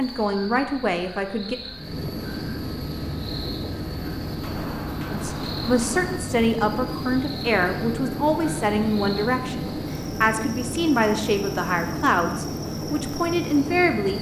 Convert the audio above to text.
and going right away if I could get a certain steady upper current of air which was always setting in one direction, as could be seen by the shape of the higher clouds, which pointed invariably